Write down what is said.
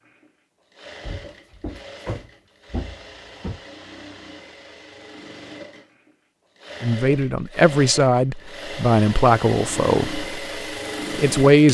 Invaded on every side by an implacable foe. Its ways